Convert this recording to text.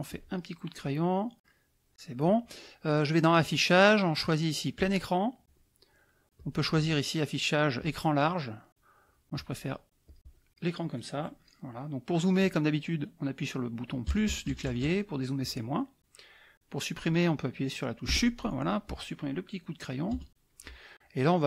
On fait un petit coup de crayon, c'est bon. Je vais dans affichage, on choisit ici plein écran. On peut choisir ici affichage écran large. Moi je préfère l'écran comme ça. Voilà. Donc pour zoomer, comme d'habitude, on appuie sur le bouton plus du clavier. Pour dézoomer, c'est moins. Pour supprimer, on peut appuyer sur la touche Supr, voilà, pour supprimer le petit coup de crayon. Et là, on va